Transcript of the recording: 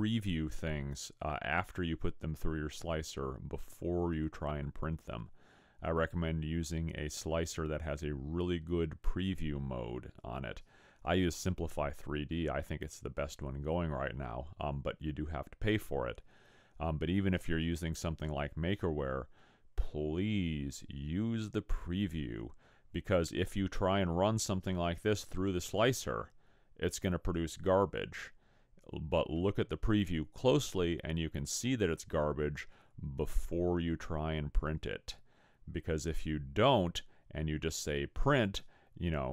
preview things after you put them through your slicer before you try and print them. I recommend using a slicer that has a really good preview mode on it. I use Simplify 3D. I think it's the best one going right now, but you do have to pay for it. But even if you're using something like Makerware, please use the preview, because if you try and run something like this through the slicer, it's going to produce garbage. But look at the preview closely and you can see that it's garbage before you try and print it. Because if you don't, and you just say print, you know,